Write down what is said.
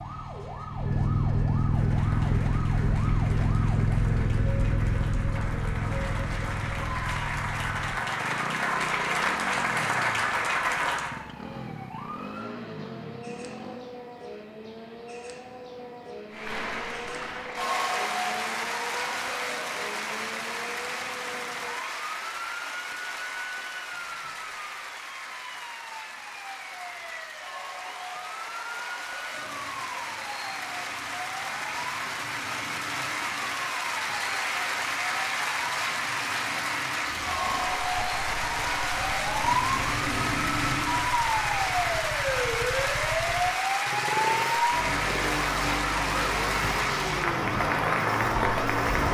(no speech)